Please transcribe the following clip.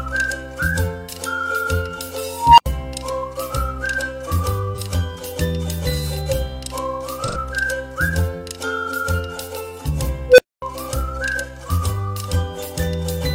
(no speech)